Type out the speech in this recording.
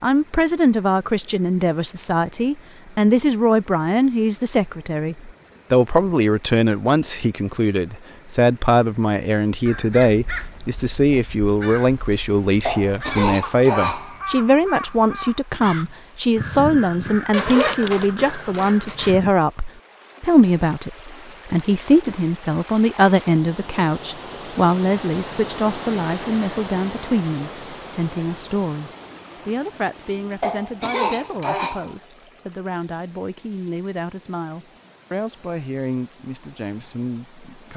I'm president of our Christian Endeavour Society, and this is Roy Bryan. He's the secretary. They will probably return at once, he concluded. Sad part of my errand here today is to see if you will relinquish your lease here in their favour. She very much wants you to come. She is so lonesome and thinks you will be just the one to cheer her up. Tell me about it. And he seated himself on the other end of the couch, while Leslie switched off the light and nestled down between them, scenting a story. The other frats being represented by the devil, I suppose, said the round-eyed boy keenly, without a smile. Roused by hearing Mr. Jameson